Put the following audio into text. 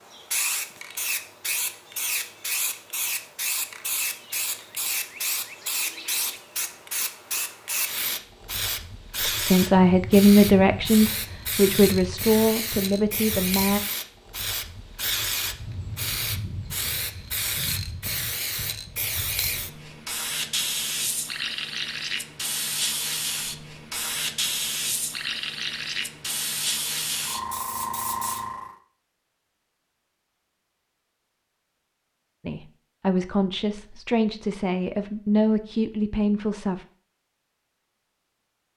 Since I had given the directions which would restore to liberty the man, I was conscious, strange to say, of no acutely painful suffering.